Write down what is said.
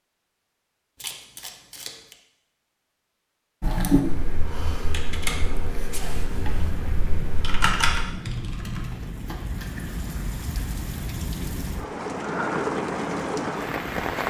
(no speech)